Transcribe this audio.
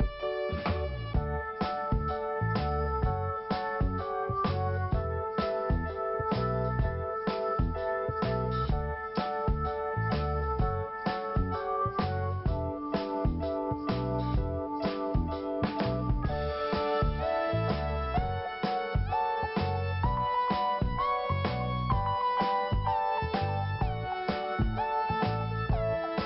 (no speech)